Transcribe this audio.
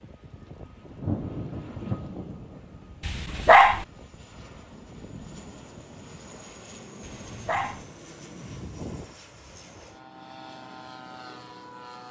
(no speech)